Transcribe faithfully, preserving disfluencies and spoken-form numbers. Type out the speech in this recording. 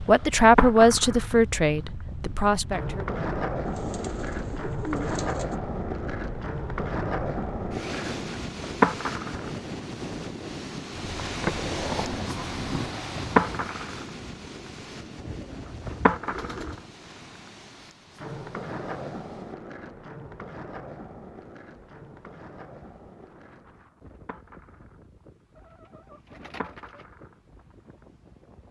What the trapper was to the fur trade, the prospector...